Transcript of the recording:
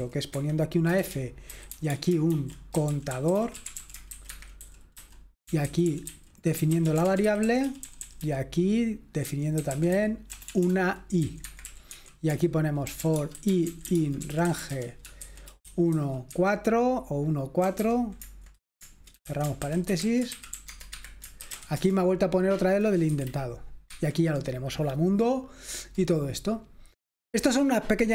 que es poniendo aquí una F y aquí un contador, y aquí definiendo la variable, y aquí definiendo también una i. Y aquí ponemos for i in range 1,4 o 1,4, cerramos paréntesis. Aquí me ha vuelto a poner otra vez lo del indentado. Y aquí ya lo tenemos, hola mundo y todo esto. Estas son unas pequeñas